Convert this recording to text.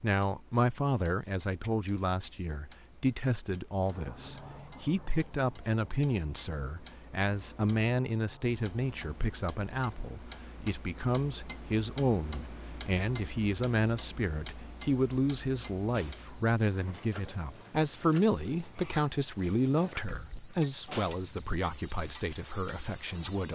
Now, my father, as I told you last year, detested all this. He picked up an opinion, sir, as a man in a state of nature picks up an apple. It becomes his own, and if he is a man of spirit, he would lose his life rather than give it up. As for Milly, the Countess really loved her, as well as the preoccupied state of her affections would